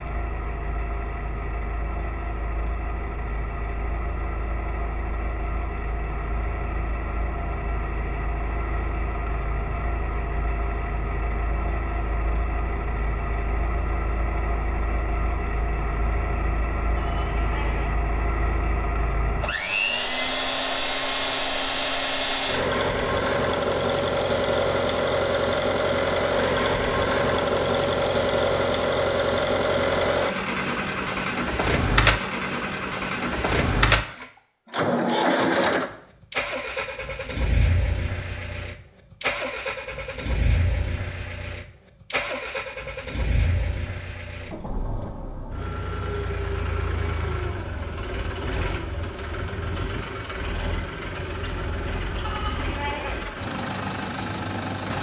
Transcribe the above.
(no speech)